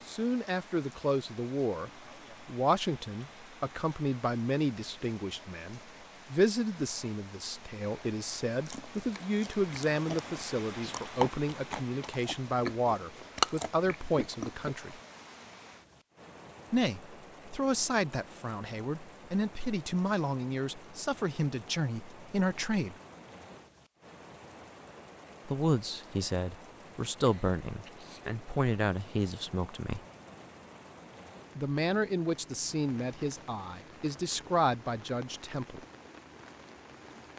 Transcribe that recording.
Soon after the close of the war, Washington, accompanied by many distinguished men, visited the scene of this tale, it is said, with a view to examine the facilities for opening a communication by water with other points of the country. Nay, throw aside that frown, Hayward, and in pity to my longing ears, suffer him to journey in our train. The woods, he said, were still burning, and pointed out a haze of smoke to me. The manner in which the scene met his eye is described by Judge Temple.